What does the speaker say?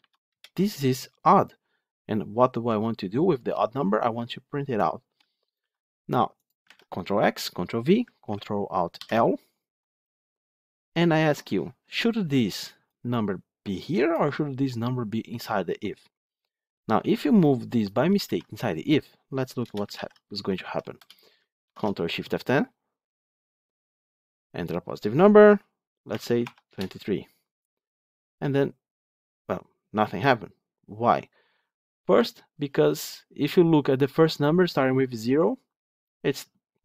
this is odd. And what do I want to do with the odd number? I want to print it out. Now, Ctrl X, Ctrl V, Ctrl Alt L. And I ask you, should this number be here or should this number be inside the if? Now, if you move this by mistake inside the if, let's look what's going to happen. Ctrl Shift F10, enter a positive number, let's say 23. And then, well, nothing happened. Why? First, because if you look at the first number starting with 0, it's